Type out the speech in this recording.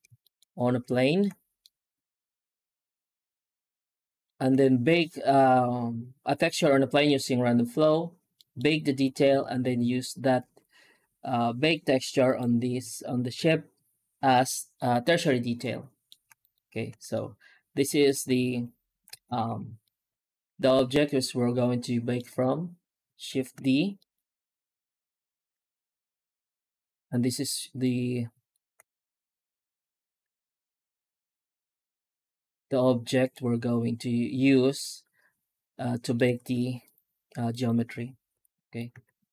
on a plane, and then bake a texture on a plane using random flow, bake the detail, and then use that baked texture on the ship as tertiary detail. Okay, so this is the object which we're going to bake from. Shift D, and this is the object we're going to use to bake the geometry. Okay,